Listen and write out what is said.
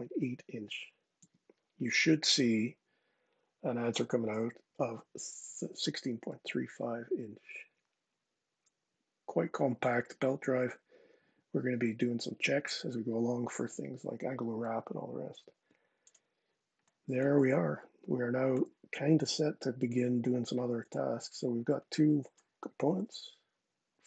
inch. You should see an answer coming out of 16.35 inch. Quite compact belt drive. We're going to be doing some checks as we go along for things like angular wrap and all the rest. There we are. We are now kind of set to begin doing some other tasks. So we've got two components